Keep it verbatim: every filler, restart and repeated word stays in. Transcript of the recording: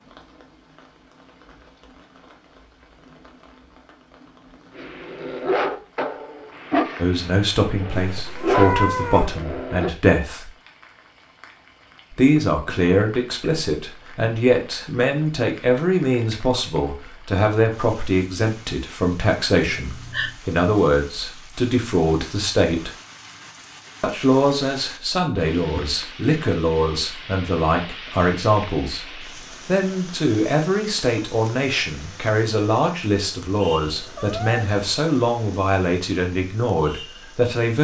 There was no stopping place short of the bottom and death. These are clear and explicit, and yet men take every means possible to have their property exempted from taxation, in other words, to defraud the state. Such laws as Sunday laws, liquor laws, and the like are examples. Then, too, every state or nation carries a large list of laws that men have so long violated and ignored that they